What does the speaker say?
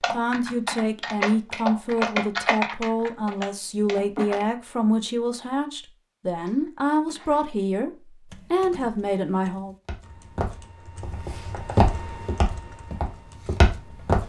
Can't you take any comfort with a tadpole unless you laid the egg from which he was hatched? Then I was brought here and have made it my home.